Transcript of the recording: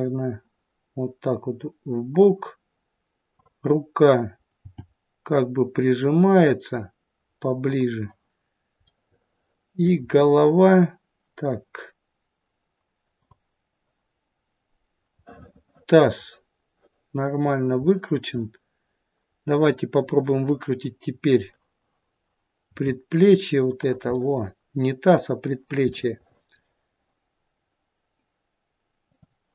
Наверное, вот так вот в бок. Рука как бы прижимается поближе. И голова так. Таз нормально выкручен. Давайте попробуем выкрутить теперь предплечье вот это. Во, не таз, а предплечье.